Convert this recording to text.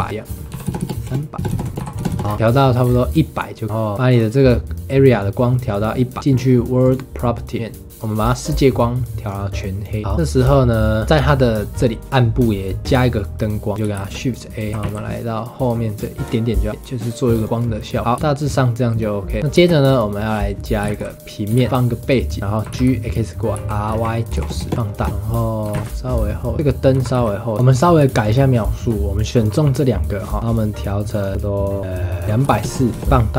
呀，300，好，调到差不多100就，把你的这个 area 的光调到100，进去 World Property， 我们把它世界光调到全黑。好，这时候呢，在它的这里暗部也加一个灯光，就给它 Shift A， 好，我们来到后面这一点点就是做一个光的效果。好，大致上这样就 OK。那接着呢，我们要来加一个平面，放个背景，然后 GX 过来 RY90 放大，然后稍微厚，这个灯稍微厚，我们稍微改一下描述，我们选中这2个哈，我们调成多240放大。